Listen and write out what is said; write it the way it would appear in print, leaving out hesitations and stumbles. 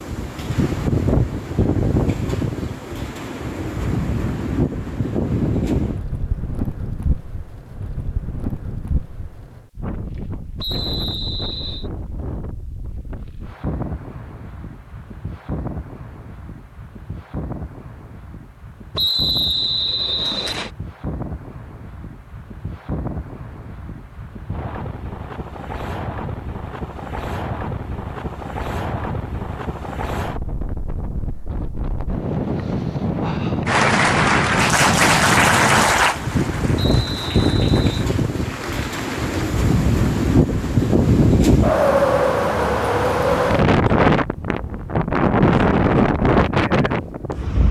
(no speech)